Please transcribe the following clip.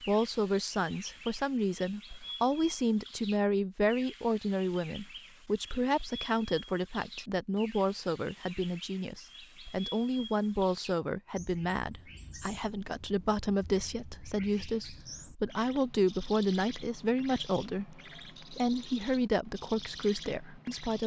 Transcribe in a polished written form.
Bolsover's sons, for some reason, always seemed to marry very ordinary women, which perhaps accounted for the fact that no Borlsover had been a genius, and only one Borlsover had been mad. "I haven't got to the bottom of this yet," said Eustace, "but I will do before the night is very much older," and he hurried up the corkscrew stair, in spite